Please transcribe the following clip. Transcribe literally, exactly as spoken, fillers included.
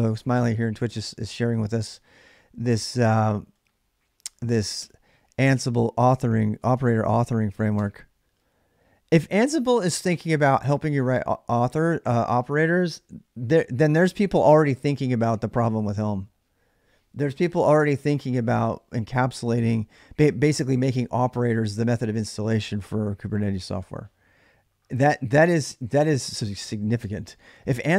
So Smiley here in Twitch is, is sharing with us this uh, this Ansible authoring operator authoring framework. If Ansible is thinking about helping you write author uh, operators, there, then there's people already thinking about the problem with Helm. There's people already thinking about encapsulating, basically making operators the method of installation for Kubernetes software. That that is that is significant. If